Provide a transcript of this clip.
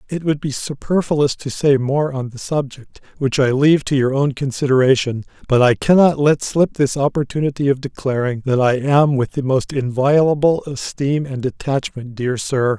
It would be superfluous to say more on the subject, which I leave to your own consideration, but I cannot let slip this opportunity of declaring that I am, with the most inviolable esteem and attachment, dear sir,